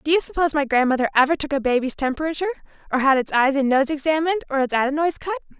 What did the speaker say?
Do you suppose my grandmother ever took a baby's temperature, or had its eyes and nose examined, or its adenoids cut?